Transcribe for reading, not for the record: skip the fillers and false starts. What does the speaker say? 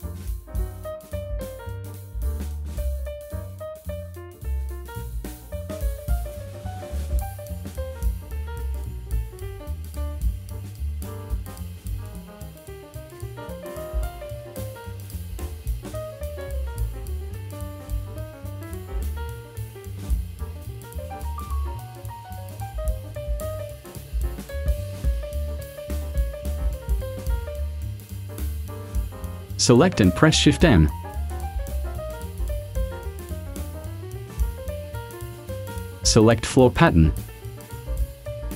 Select and press Shift-M. Select Floor Pattern.